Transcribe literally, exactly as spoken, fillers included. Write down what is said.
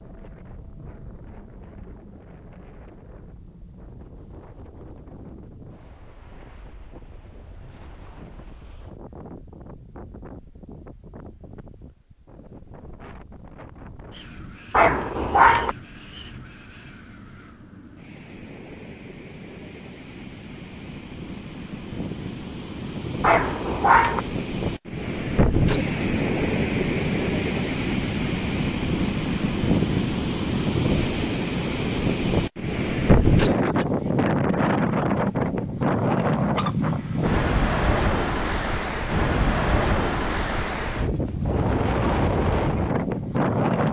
(no speech)